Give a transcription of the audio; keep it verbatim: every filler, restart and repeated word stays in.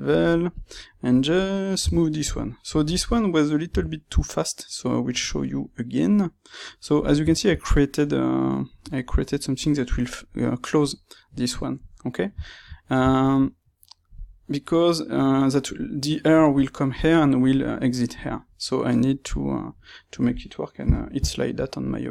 level, and just move this one. So this one was a little bit too fast, so I will show you again. So as you can see, I created uh, I created something that will f uh, close this one, okay? Um, because uh, that the air will come here and will uh, exit here. So I need to uh, to make it work, and uh, it's like that on my